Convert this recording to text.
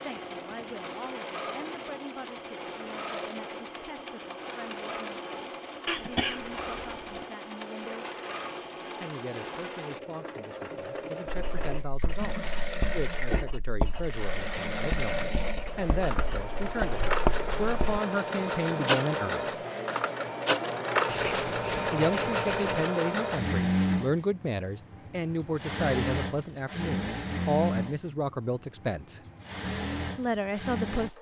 Thank you, I will, all of you, and the bread and butter too. We have been that detestable friendly interface. As he pulled himself up and sat in the window. And yet his personal response to this request was a check for $10,000, which, as Secretary of Treasury at the time, acknowledged, and then, of course, returned to her, whereupon her campaign began in earnest. The youngsters get their 10 days in the country, learn good manners, and Newport society has a pleasant afternoon, all at Mrs. Rockerbilt's expense. Letter, I saw the post